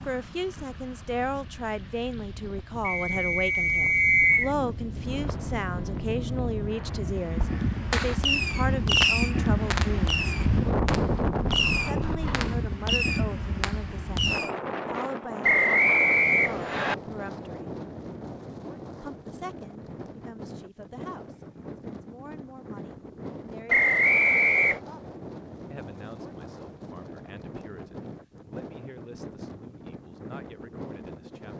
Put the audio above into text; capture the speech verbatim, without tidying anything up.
For a few seconds, Daryl tried vainly to recall what had awakened him. Low, confused sounds occasionally reached his ears, but they seemed part of his own troubled dreams. Suddenly he heard a muttered oath in one of the seconds, followed by a cry, low, peremptory. Hump the Second becomes chief of the house, spends more and more money, and there is I have announced myself a farmer and a Puritan. Let me here list the saloon eagles not yet recorded in this chapter.